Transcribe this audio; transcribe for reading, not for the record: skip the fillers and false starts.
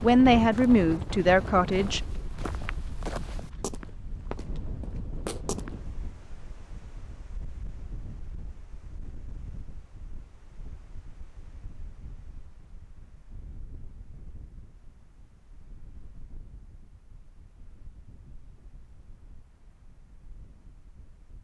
when they had removed to their cottage.